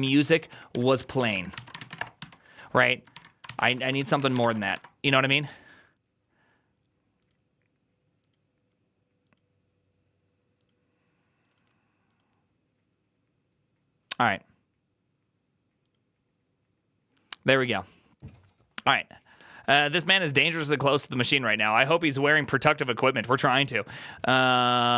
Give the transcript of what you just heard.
music was playing, right? I need something more than that. You know what I mean? All right. There we go. All right. This man is dangerously close to the machine right now. I hope he's wearing protective equipment. We're trying to.